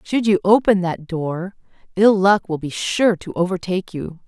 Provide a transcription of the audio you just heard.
Should you open that door, ill luck will be sure to overtake you.